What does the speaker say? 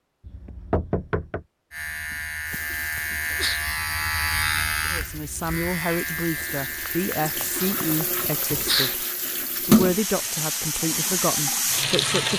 Personally, Samuel Herrick Brewster, BSCE, existed. The worthy doctor had completely forgotten that such a